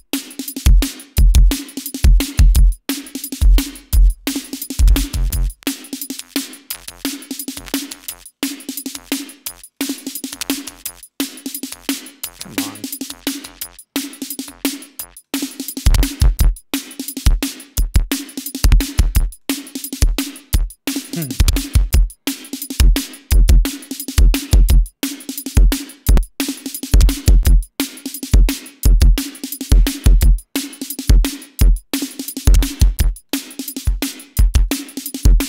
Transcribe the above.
(no speech)